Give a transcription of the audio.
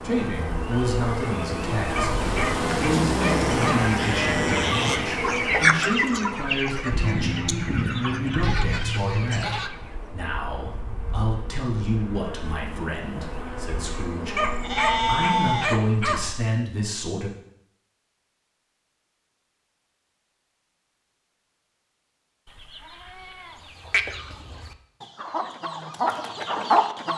Trading was not an easy task. It was not communication very much, and shaping requires attention even when you don't dance while you're at it. Now, I'll tell you what, my friend, said Scrooge. I'm not going to stand this sort of...